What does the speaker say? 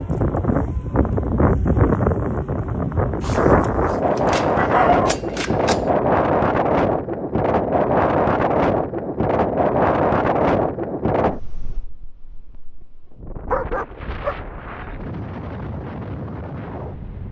(no speech)